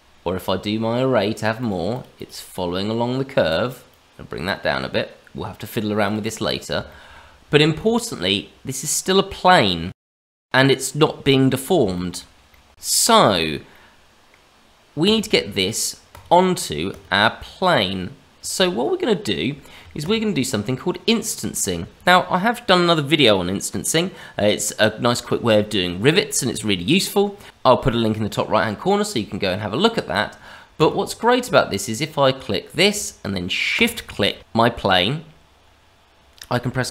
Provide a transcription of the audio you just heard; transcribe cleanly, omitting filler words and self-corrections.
Or if I do my array to have more, it's following along the curve. I'll bring that down a bit. We'll have to fiddle around with this later. But importantly, this is still a plane and it's not being deformed. So we need to get this onto our plane. So what we're going to do is we're going to do something called instancing. Now, I have done another video on instancing. It's a nice quick way of doing rivets and it's really useful. I'll put a link in the top right hand corner so you can go and have a look at that. But what's great about this is if I click this and then shift click my plane, I can press